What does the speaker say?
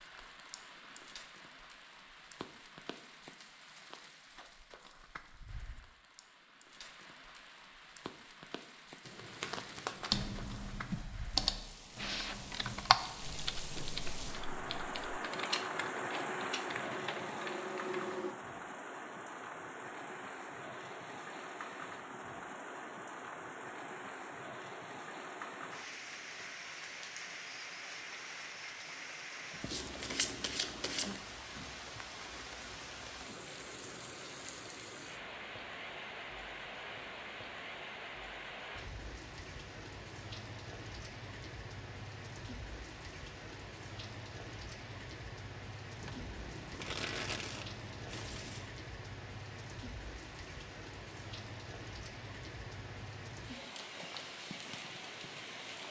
(no speech)